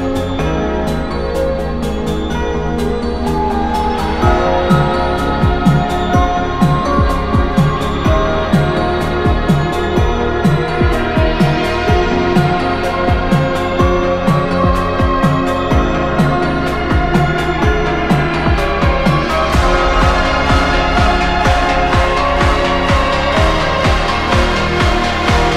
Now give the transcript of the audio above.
(no speech)